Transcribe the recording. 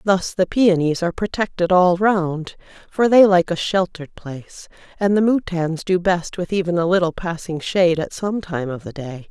Thus the peonies are protected all round, for they like a sheltered place, and the moutans do best with even a little passing shade at some time of the day.